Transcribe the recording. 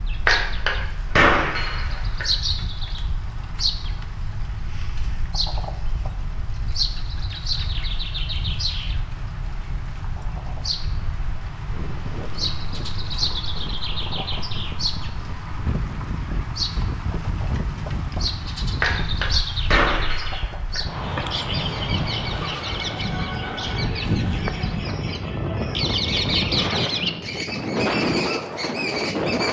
(no speech)